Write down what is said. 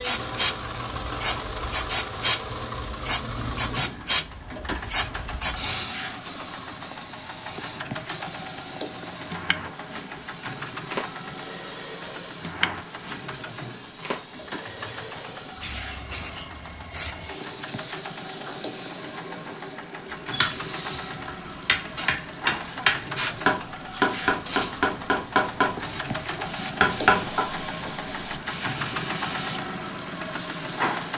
(no speech)